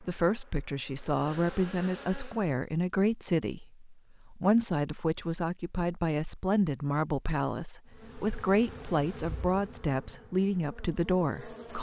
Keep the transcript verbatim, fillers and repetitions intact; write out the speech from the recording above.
The first picture she saw represented a square in a great city, one side of which was occupied by a splendid marble palace, with great flights of broad steps leading up to the door.